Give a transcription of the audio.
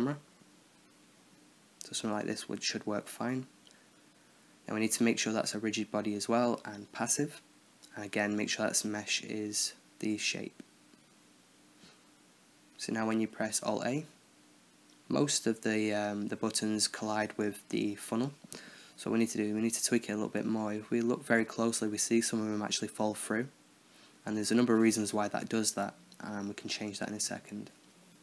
camera. So something like this should work fine. And we need to make sure that's a rigid body as well and passive. And again, make sure that mesh is the shape. So now when you press Alt-A, most of the buttons collide with the funnel. So what we need to do, we need to tweak it a little bit more. If we look very closely, we see some of them actually fall through. And there's a number of reasons why that does that, and we can change that in a second.